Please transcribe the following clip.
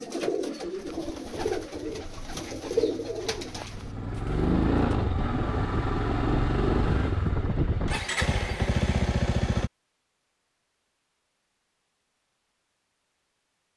(no speech)